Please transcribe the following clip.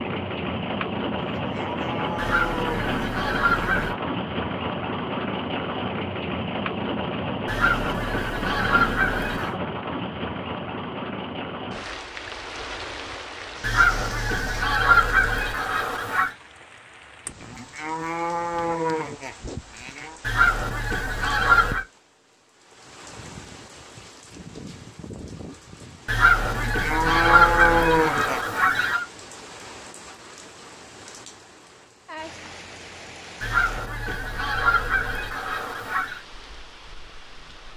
(no speech)